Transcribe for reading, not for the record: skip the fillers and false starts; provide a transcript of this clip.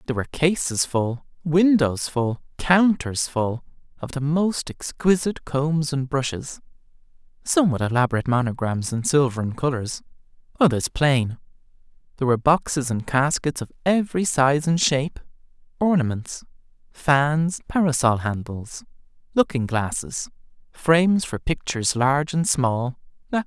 There were cases full, windows full, counters full of the most exquisite combs and brushes, some with elaborate monograms in silver and colours, others plain. There were boxes and caskets of every size and shape, ornaments, fans, parasol handles, looking glasses, frames for pictures large and small,